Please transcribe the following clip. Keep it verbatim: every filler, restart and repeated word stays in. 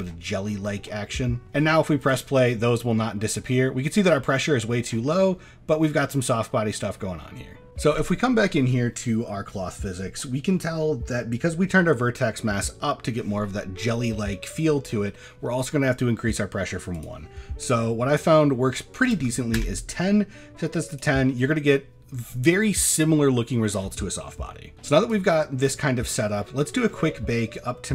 jelly-like action. And now if we press play, those will not disappear. We can see that our pressure is way too low, but we've got some soft body stuff going on here. So if we come back in here to our cloth physics, we can tell that because we turned our vertex mass up to get more of that jelly-like feel to it, we're also going to have to increase our pressure from one. So what I found works pretty decently is ten. Set this to ten, you're going to get very similar looking results to a soft body. So now that we've got this kind of setup, let's do a quick bake up to